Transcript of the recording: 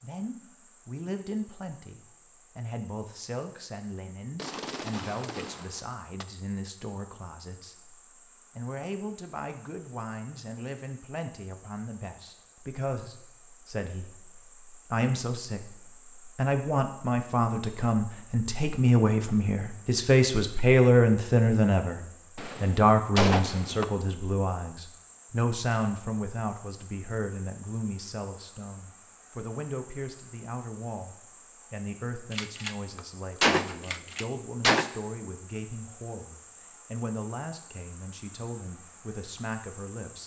Then we lived in plenty, and had both silks and linens and velvets besides in the store closets, and were able to buy good wines and live in plenty upon the best. "Because," said he, "I am so sick, and I want my father to come and take me away from here." His face was paler and thinner than ever, and dark rings encircled his blue eyes. No sound from without was to be heard in that gloomy cell of stone, for the window pierced the outer wall, and the earth and its noises lay far below. The old woman's story with gaping horror, and when the last came and she told him with a smack of her lips